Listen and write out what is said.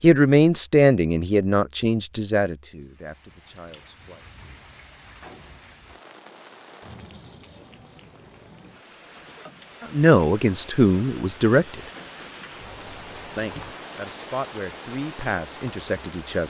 He had remained standing, and he had not changed his attitude after the child's flight. Know against whom it was directed. Thank you. At a spot where 3 paths intersected each other,